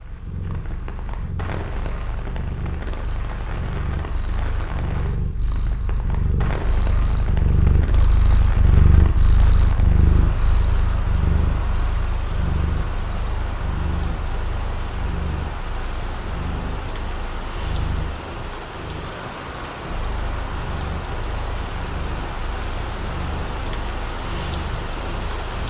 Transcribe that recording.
(no speech)